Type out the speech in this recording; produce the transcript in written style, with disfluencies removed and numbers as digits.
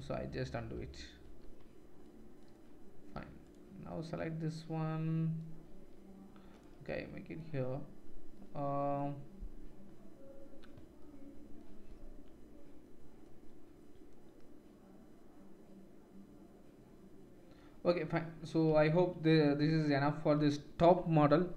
so I just undo it. Fine. Now select this one. Okay, make it here. Okay, fine. So I hope this is enough for this top model.